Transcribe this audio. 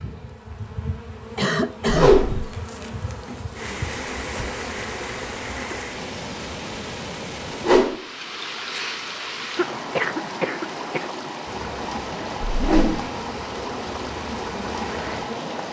(no speech)